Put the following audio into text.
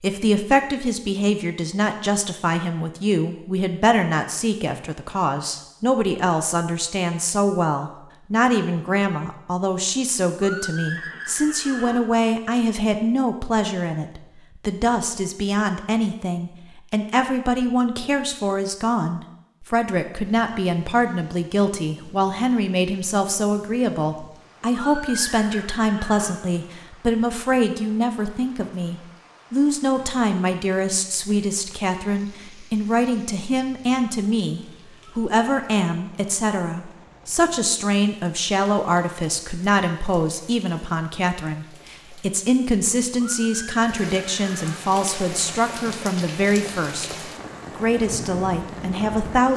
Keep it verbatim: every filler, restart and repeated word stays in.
If the effect of his behavior does not justify him with you, we had better not seek after the cause. Nobody else understands so well. Not even Grandma, although she's so good to me. Since you went away, I have had no pleasure in it. The dust is beyond anything, and everybody one cares for is gone." Frederick could not be unpardonably guilty, while Henry made himself so agreeable. "I hope you spend your time pleasantly, but am afraid you never think of me. Lose no time, my dearest, sweetest Catherine, in writing to him and to me, whoever am, et cetera" Such a strain of shallow artifice could not impose even upon Catherine. Its inconsistencies, contradictions, and falsehoods struck her from the very first. Greatest delight, and have a thousand